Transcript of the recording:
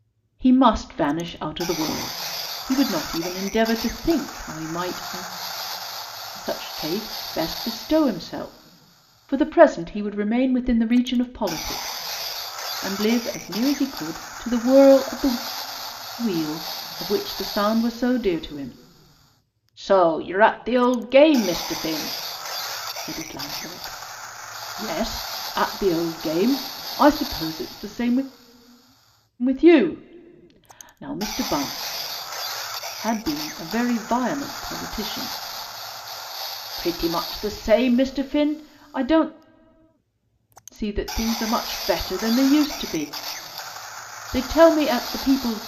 He must vanish out of the world. He would not even endeavour to think how he might, in such case, best bestow himself. For the present he would remain within the region of politics, and live as near as he could to the whirl of the wheel of which the sound was so dear to him. "So you're at the old game, Mr. Finn?" said his landlord. "Yes, at the old game. I suppose it's the same with you." Now Mr. Bunce had been a very violent politician. "Pretty much the same, Mr. Finn. I don't see that things are much better than they used to be. They tell me at the People's